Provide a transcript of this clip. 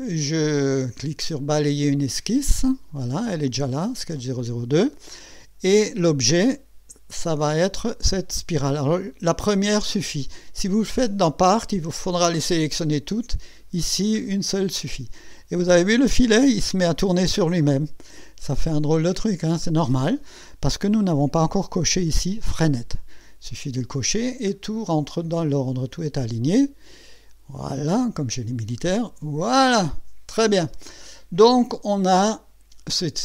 Je clique sur balayer une esquisse, voilà, elle est déjà là, sketch 002, et l'objet, ça va être cette spirale. Alors, la première suffit. Si vous le faites dans Part, il vous faudra les sélectionner toutes. Ici, une seule suffit. Et vous avez vu le filet, il se met à tourner sur lui-même. Ça fait un drôle de truc, hein, c'est normal, parce que nous n'avons pas encore coché ici Freinette. Il suffit de le cocher et tout rentre dans l'ordre, tout est aligné. Voilà, comme chez les militaires. Voilà, très bien. Donc, on a